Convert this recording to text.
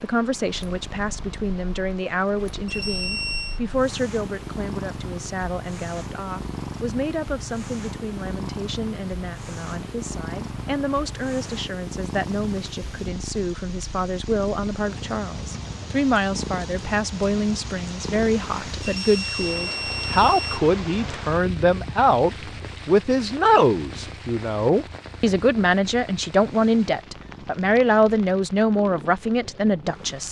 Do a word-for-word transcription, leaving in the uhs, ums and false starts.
The conversation which passed between them during the hour which intervened, before Sir Gilbert clambered up to his saddle and galloped off, was made up of something between lamentation and anathema on his side, and the most earnest assurances that no mischief could ensue from his father's will on the part of Charles. Three miles farther, past Boiling Springs, very hot, but good cooled. How could he turn them out with his nose, you know? She's a good manager, and she don't run in debt. But Mary Lowther knows no more of roughing it than a duchess.